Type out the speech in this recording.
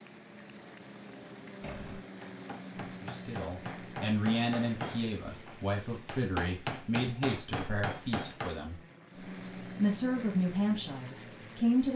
Still, and Rhiannon and Kieva, wife of Pryderi, made haste to prepare a feast for them. The serf of New Hampshire came to